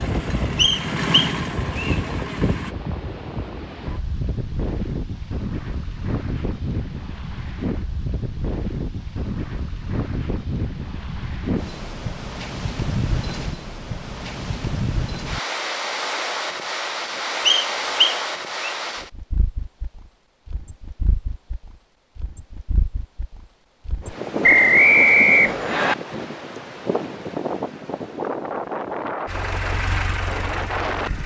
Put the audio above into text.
(no speech)